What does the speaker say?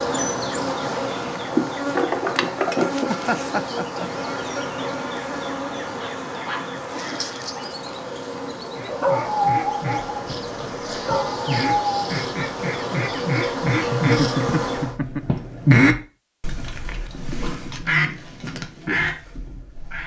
(no speech)